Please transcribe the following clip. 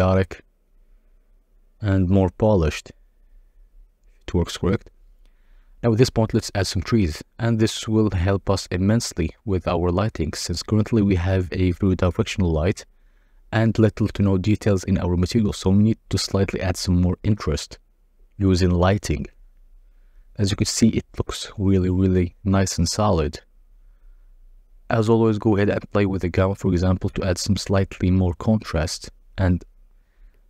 chaotic and more polished. It works correct. Now at this point, let's add some trees, and this will help us immensely with our lighting, since currently we have a very directional light and little to no details in our material, so we need to slightly add some more interest using lighting. As you can see, it looks really nice and solid. As always, go ahead and play with the gamma, for example, to add some slightly more contrast and